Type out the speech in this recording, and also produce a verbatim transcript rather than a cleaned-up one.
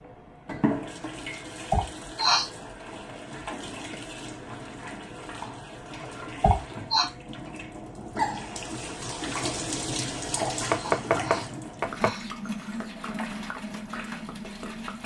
(no speech)